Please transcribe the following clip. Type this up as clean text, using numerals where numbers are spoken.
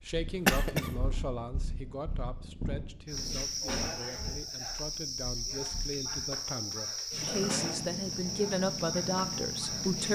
Shaking off his nonchalance, he got up, stretched himself elaborately, and trotted down briskly into the tundra. Cases that had been given up by the doctors, who